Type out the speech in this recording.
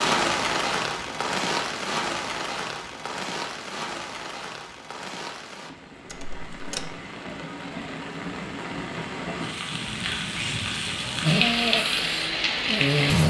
(no speech)